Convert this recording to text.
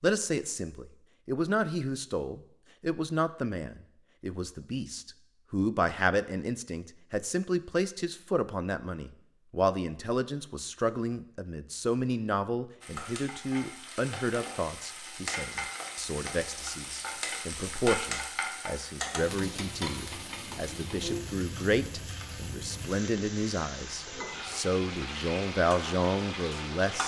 Let us say it simply. It was not he who stole. It was not the man. It was the beast, who, by habit and instinct, had simply placed his foot upon that money, while the intelligence was struggling amid so many novel and hitherto unheard-of thoughts besetting it, sort of ecstasies, in proportion as his reverie continued. As the bishop grew great and resplendent in his eyes, so did Jean Valjean grow less